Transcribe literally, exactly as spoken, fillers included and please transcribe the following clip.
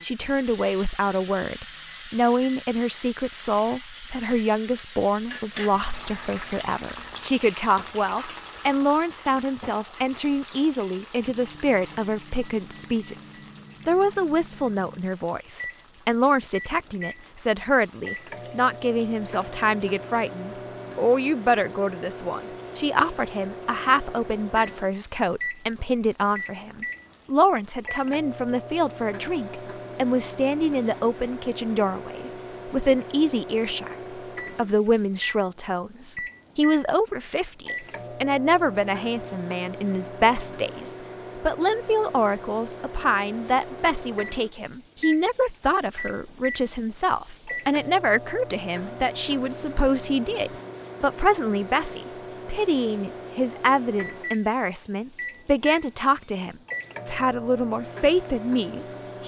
she turned away without a word, knowing in her secret soul that her youngest born was lost to her forever. She could talk well, and Lawrence found himself entering easily into the spirit of her piquant speeches. There was a wistful note in her voice, and Lawrence, detecting it, said hurriedly, not giving himself time to get frightened, "Oh, you better go to this one." She offered him a half-open bud for his coat and pinned it on for him. Lawrence had come in from the field for a drink and was standing in the open kitchen doorway, within easy earshot of the women's shrill tones. He was over fifty and had never been a handsome man in his best days, but Lynnfield oracles opined that Bessie would take him. He never thought of her riches himself, and it never occurred to him that she would suppose he did. But presently Bessie, pitying his evident embarrassment, began to talk to him. "I've had a little more faith in me,"